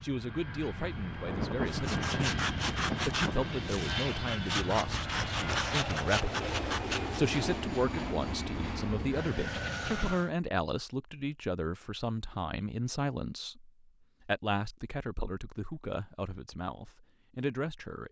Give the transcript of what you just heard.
She was a good deal frightened by this very sudden change, but she felt that there was no time to be lost; she was shrinking rapidly. So she set to work at once to eat some of the other bit. Caterpillar and Alice looked at each other for some time in silence. At last the caterpillar took the hookah out of its mouth, and addressed her